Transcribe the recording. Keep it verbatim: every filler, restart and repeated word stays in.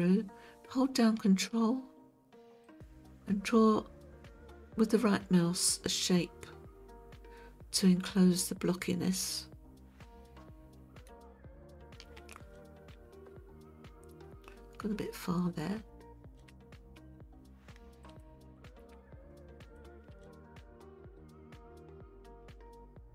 hold down control and draw with the right mouse a shape to enclose the blockiness. Gone a bit far there.